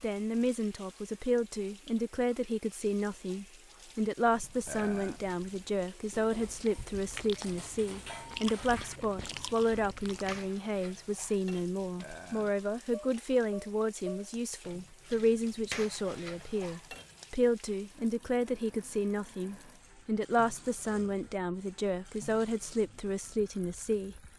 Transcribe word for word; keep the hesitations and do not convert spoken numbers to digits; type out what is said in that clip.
Then the mizentop was appealed to, and declared that he could see nothing, and at last the sun went down with a jerk as though it had slipped through a slit in the sea, and the black spot, swallowed up in the gathering haze, was seen no more. Moreover, her good feeling towards him was useful, for reasons which will shortly appear. Appealed to, and declared that he could see nothing, and at last the sun went down with a jerk as though it had slipped through a slit in the sea,